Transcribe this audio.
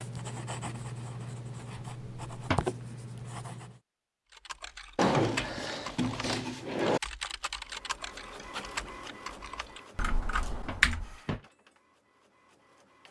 (no speech)